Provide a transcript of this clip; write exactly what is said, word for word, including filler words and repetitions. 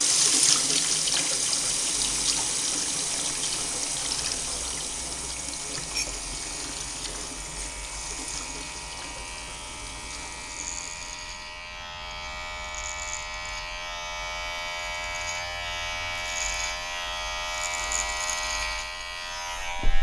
(no speech)